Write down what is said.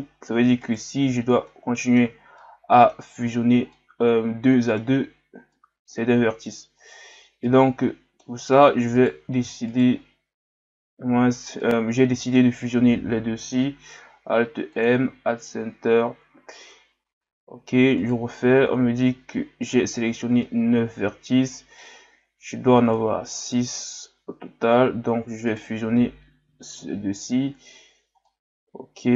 Ça veut dire que si je dois continuer à fusionner 2 à 2, c'est des vertices. Et donc pour ça, je vais décider, j'ai décidé de fusionner les deux-ci. Alt M, Add Center. Ok, je refais. On me dit que j'ai sélectionné 9 vertices. Je dois en avoir 6 au total. Donc je vais fusionner ces deux-ci. Ok.